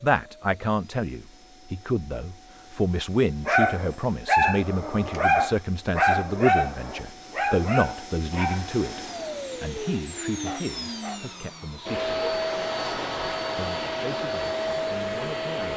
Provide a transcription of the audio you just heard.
That I can't tell you. He could, though, for Miss Wynne, true to her promise, has made him acquainted with the circumstances of the river adventure, though not those leading to it, and he, true to his, has kept them a secret.